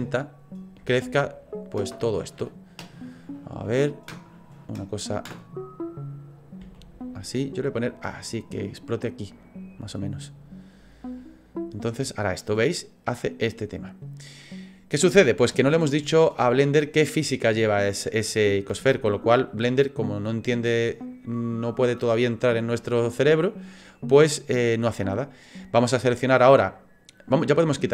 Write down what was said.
crezca pues todo esto. A ver, una cosa así. Yo le voy a poner así, que explote aquí, más o menos. Entonces, ahora esto, ¿veis? Hace este tema. ¿Qué sucede? Pues que no le hemos dicho a Blender qué física lleva ese icosphere, con lo cual Blender, como no entiende, no puede todavía entrar en nuestro cerebro, pues no hace nada. Vamos a seleccionar ahora, ya podemos quitar